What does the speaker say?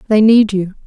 They need you.